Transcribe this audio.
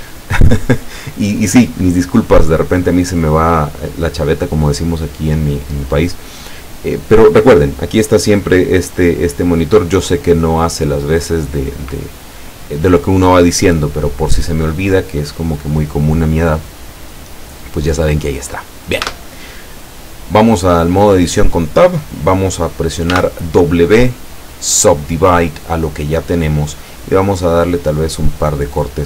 y sí, mis disculpas, de repente a mí se me va la chaveta, como decimos aquí en mi país. Pero recuerden, aquí está siempre este monitor. Yo sé que no hace las veces de lo que uno va diciendo, pero por si se me olvida, que es como que muy común a mi edad, pues ya saben que ahí está. Bien, vamos al modo de edición con Tab, vamos a presionar W, Subdivide a lo que ya tenemos, y vamos a darle tal vez un par de cortes